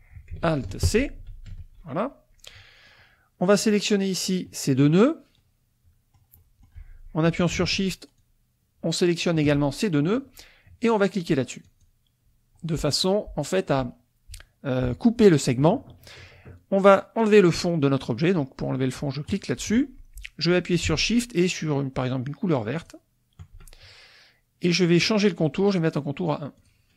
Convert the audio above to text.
Alt C. Voilà. On va sélectionner ici ces deux nœuds. En appuyant sur Shift, on sélectionne également ces deux nœuds et on va cliquer là-dessus. De façon, en fait, à couper le segment. On va enlever le fond de notre objet. Donc pour enlever le fond, je clique là-dessus. Je vais appuyer sur Shift et sur, par exemple, une couleur verte. Et je vais changer le contour, je vais mettre un contour à 1.